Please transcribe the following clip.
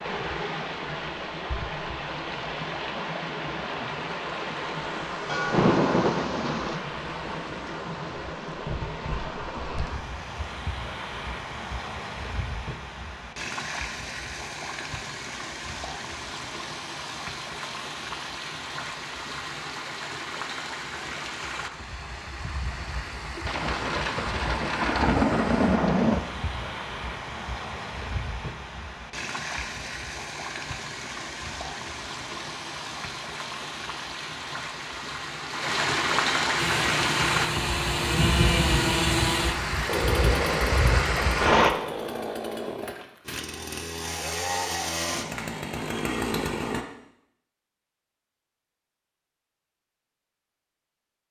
(no speech)